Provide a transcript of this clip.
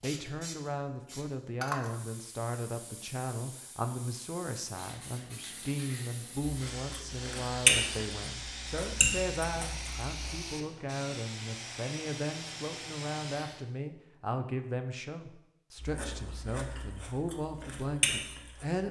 They turned around the foot of the island and started up the channel on the Missouri side, under steam and booming once in a while as they went. So says I'll keep a lookout, and if any of them floating around after me, I'll give them a show. Stretched himself and hove off the blanket, and